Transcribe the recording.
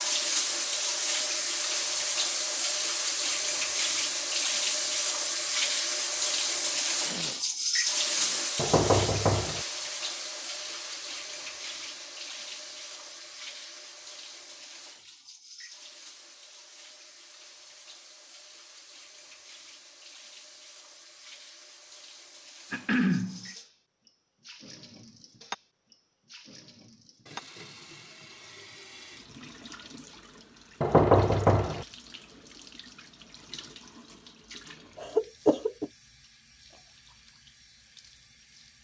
(no speech)